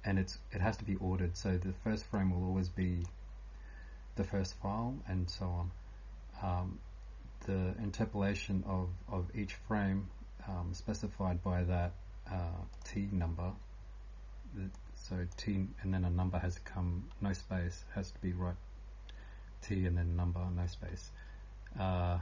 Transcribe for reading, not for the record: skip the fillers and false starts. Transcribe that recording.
and it has to be ordered. So the first frame will always be the first file, and so on. The interpolation of each frame specified by that T number. So T and then a number has to come, no space, has to be right. T and then number, no space.